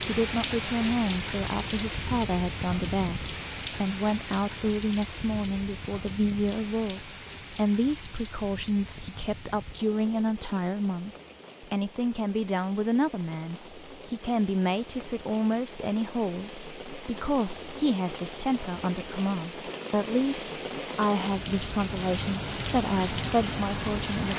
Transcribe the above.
He did not return home till after his father had gone to bed, and went out early next morning before the vizir awoke, and these precautions he kept up during an entire month. Anything can be done with another man. He can be made to fit almost any hole, because he has his temper under command. At least I have this consolation, that I have spent my fortune in a